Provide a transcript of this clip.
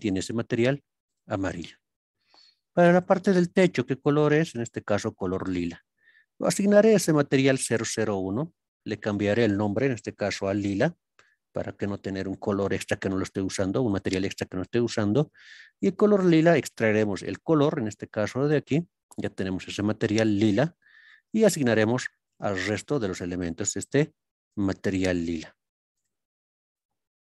tiene ese material amarillo. Para la parte del techo, ¿qué color es? En este caso, color lila. Lo asignaré a ese material 001. Le cambiaré el nombre, en este caso, a lila, para que no tener un color extra que no lo esté usando, un material extra que no esté usando. Y el color lila extraeremos el color, en este caso de aquí. Ya tenemos ese material lila. Y asignaremos al resto de los elementos este material lila.